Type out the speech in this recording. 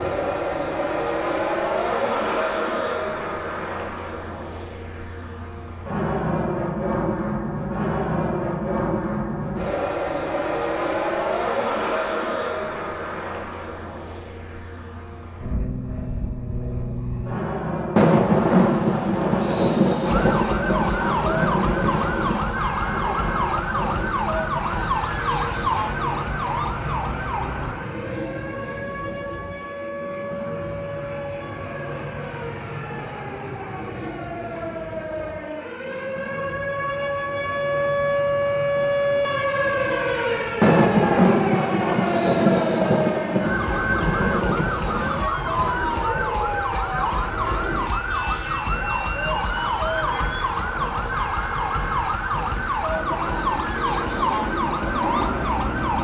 (no speech)